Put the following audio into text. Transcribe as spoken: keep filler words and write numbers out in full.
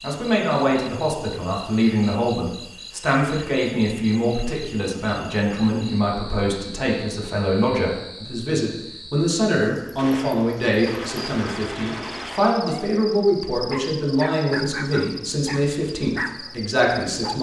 As we made our way to the hospital after leaving the Holborn, Stanford gave me a few more particulars about the gentleman whom I proposed to take as a fellow lodger. His visit, when the Senator, on the following day, September fifteenth, filed the favourable report which had been lying with his committee since May fifteenth, exactly six months.